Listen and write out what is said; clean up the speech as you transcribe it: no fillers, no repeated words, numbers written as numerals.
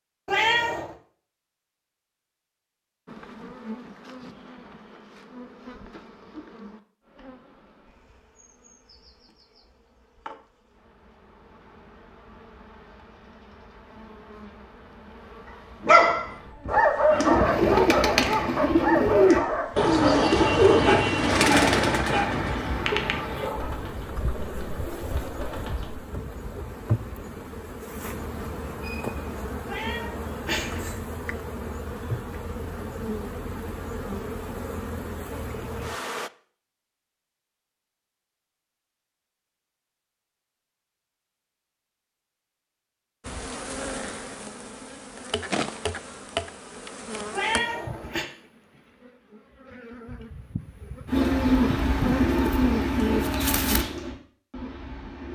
(no speech)